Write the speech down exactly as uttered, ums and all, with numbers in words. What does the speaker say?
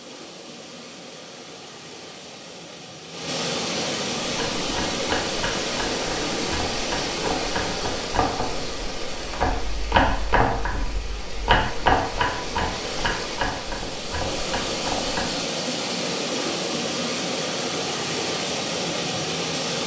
(no speech)